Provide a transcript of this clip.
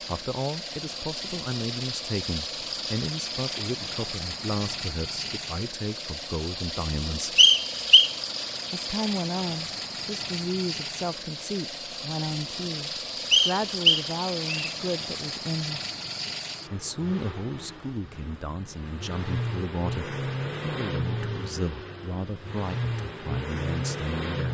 After all, it is possible I may be mistaken, and it is but a little copper and glass, perhaps, which I take for gold and diamonds. As time went on, this disease of self-conceit went on too, gradually devouring the good that was in her. And soon a whole school came dancing and jumping through the water. Everyone who took Brazil rather frightened to find a man standing there.